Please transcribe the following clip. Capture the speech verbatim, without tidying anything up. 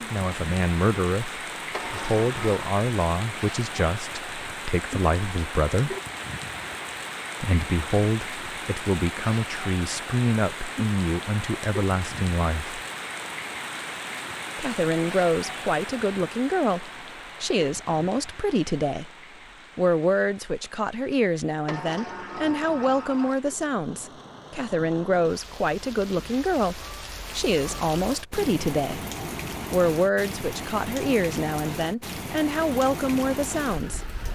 Now if a man murdereth, behold, will our law, which is just, take the life of his brother? And behold, it will become a tree springing up in you unto everlasting life. Catherine grows quite a good-looking girl. She is almost pretty today, were words which caught her ears now and then, and how welcome were the sounds. Catherine grows quite a good-looking girl. She is almost pretty today, were words which caught her ears now and then, and how welcome were the sounds.